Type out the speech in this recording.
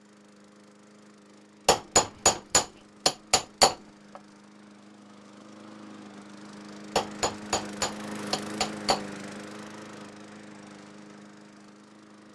(no speech)